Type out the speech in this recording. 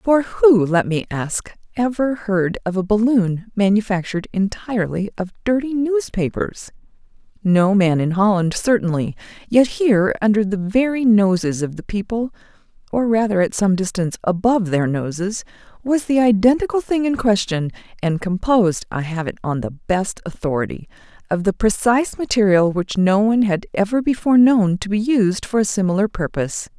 For who, let me ask, ever heard of a balloon manufactured entirely of dirty newspapers? No man in Holland, certainly, yet here, under the very noses of the people, or rather at some distance above their noses, was the identical thing in question, and composed, I have it on the best authority, of the precise material which no one had ever before known to be used for a similar purpose.